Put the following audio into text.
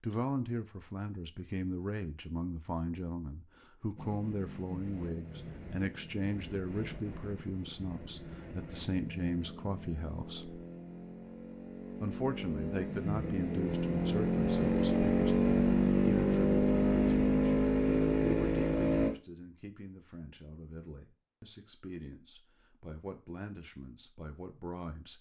To volunteer for Flanders became the rage among the fine gentlemen, who combed their flowing wigs and exchanged their richly perfumed snuffs at the St. James's Coffee House. Unfortunately, they could not be induced to exert themselves vigorously, even for the consumption. They were deeply interested in keeping the French out of Italy. This expedients, by what blandishments, by what bribes,